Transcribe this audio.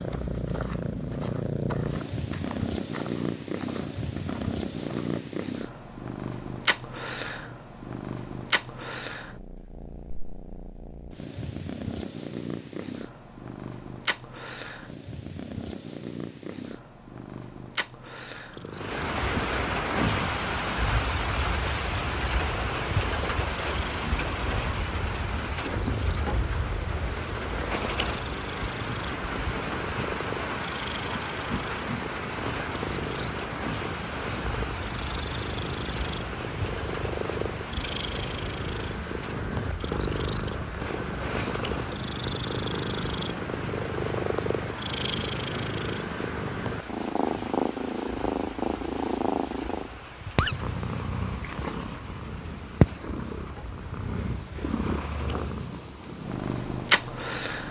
(no speech)